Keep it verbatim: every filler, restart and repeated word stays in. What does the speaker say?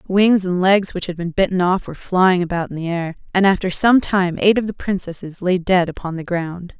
Wings and legs which had been bitten off were flying about in the air, and after some time eight of the princesses lay dead upon the ground.